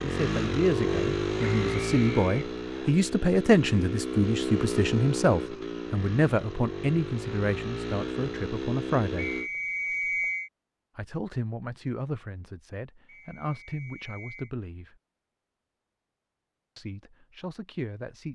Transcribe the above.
He said that years ago, when he was a silly boy, he used to pay attention to this foolish superstition himself, and would never upon any consideration start for a trip upon a Friday. I told him what my 2 other friends had said, and asked him which I was to believe. Seat shall secure that seat